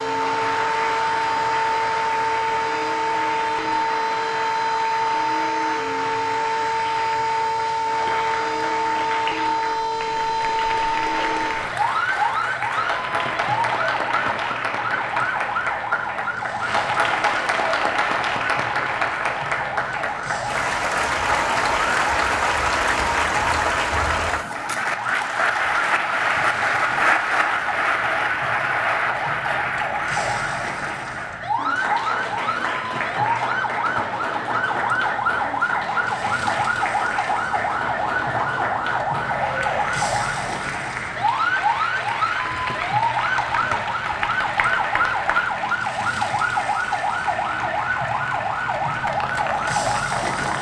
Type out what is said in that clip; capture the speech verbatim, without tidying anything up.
(no speech)